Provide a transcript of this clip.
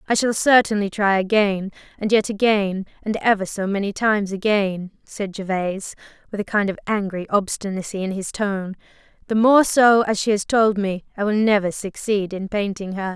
I shall certainly try again, and yet again, and ever so many times again," said Gervase, with a kind of angry obstinacy in his tone. "The more so as she has told me I will never succeed in painting her."